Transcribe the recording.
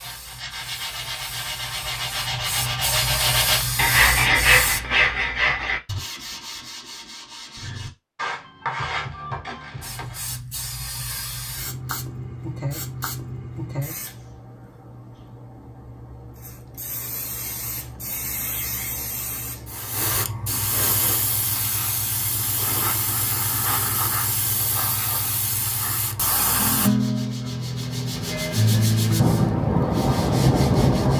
Okay.